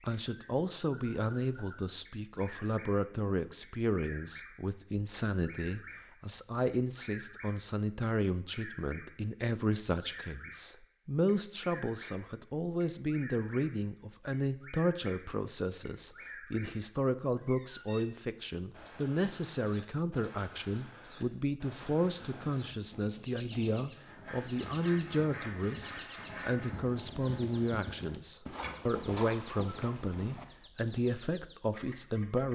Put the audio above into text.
I should also be unable to speak of laboratory experience with insanity, as I insist on sanitarium treatment in every such case. Most troublesome had always been the reading of any torture processes in historical books or in fiction. The necessary counteraction would be to force to consciousness the idea of the uninjured wrist and the corresponding reactions, or away from company, and the effect of its embarrassing